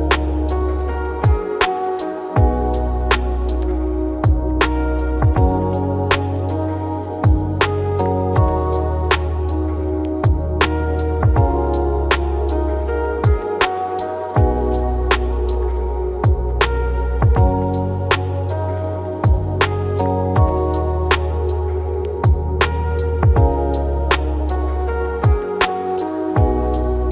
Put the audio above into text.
(no speech)